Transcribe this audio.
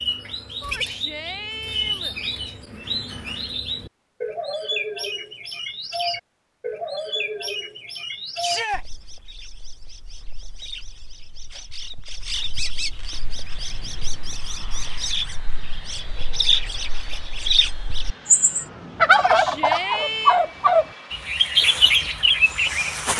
For shame! Shit! For shame!